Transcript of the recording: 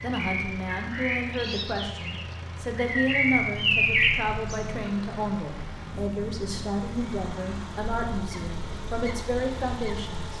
Then a hunting man, who had heard the question, said that he and another intended to travel by train to Oundle. Eggers is starting in Denver an art museum from its very foundations.